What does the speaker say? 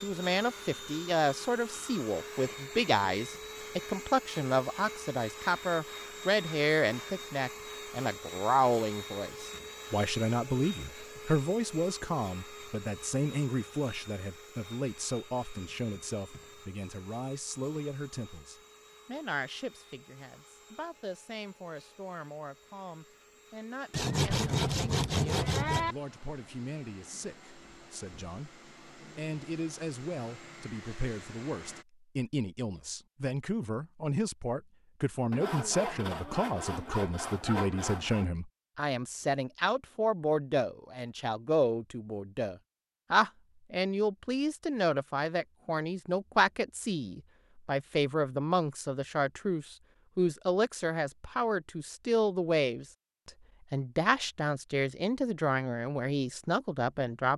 He was a man of 50, a sort of sea-wolf with big eyes, a complexion of oxidized copper, red hair and thick neck, and a growling voice. Why should I not believe you? Her voice was calm, but that same angry flush that had of late so often shown itself began to rise slowly at her temples. Men are ship's figureheads, about the same for a storm or a calm, and not a large part of humanity is sick, said John, and it is as well to be prepared for the worst in any illness. Vancouver, on his part, could form no conception of the cause of the coldness the two ladies had shown him. I am setting out for Bordeaux, and shall go to Bordeaux. Ah, and you'll please to notify that Corney's no quack at sea, by favor of the monks of the Chartreuse, whose elixir has power to still the waves, and dashed downstairs into the drawing-room, where he snuggled up and dropped